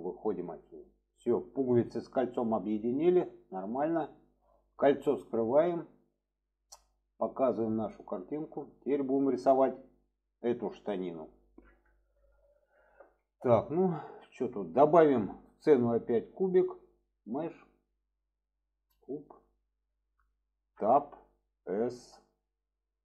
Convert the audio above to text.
Выходим отсюда. Все, пуговицы с кольцом объединили. Нормально. Кольцо скрываем. Показываем нашу картинку. Теперь будем рисовать эту штанину. Так, ну что тут? Добавим в цену опять кубик. Mesh. Куб. Tab. S.